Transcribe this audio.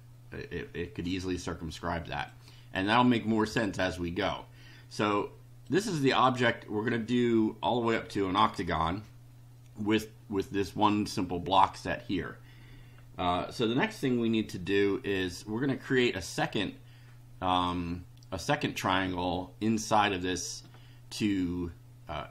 it could easily circumscribe that. And that'll make more sense as we go. So this is the object we're going to do all the way up to an octagon with this one simple block set here. So the next thing we need to do is we're going to create a second triangle inside of this to